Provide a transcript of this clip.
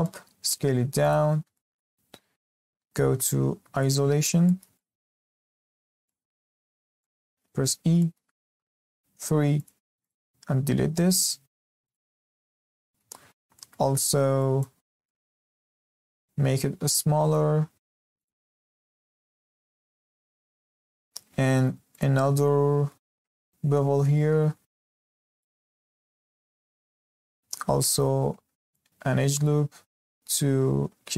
up, scale it down, go to isolation, press E, 3, and delete this. Also make it smaller, and another bevel here, also an edge loop to